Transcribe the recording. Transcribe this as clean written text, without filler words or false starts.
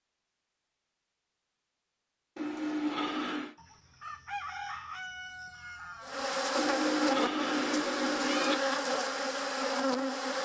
(no speech)